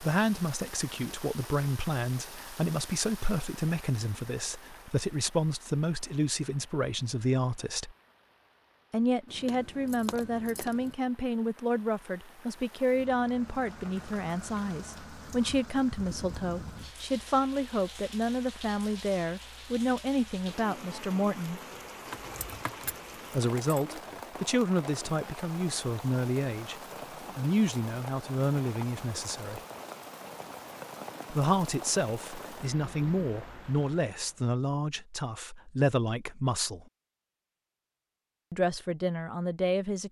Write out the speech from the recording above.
The hand must execute what the brain planned, and it must be so perfect a mechanism for this that it responds to the most elusive inspirations of the artist. And yet she had to remember that her coming campaign with Lord Rufford must be carried on in part beneath her aunt's eyes. When she had come to Mistletoe, she had fondly hoped that none of the family there would know anything about Mr. Morton. As a result, the children of this type become useful at an early age, and usually know how to earn a living if necessary. The heart itself is nothing more nor less than a large, tough, leather-like muscle. Dressed for dinner on the day of his